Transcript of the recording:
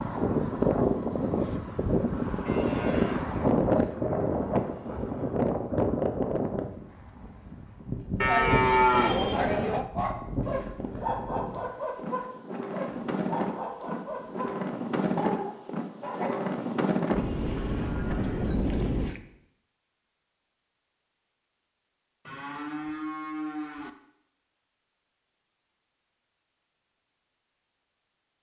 (no speech)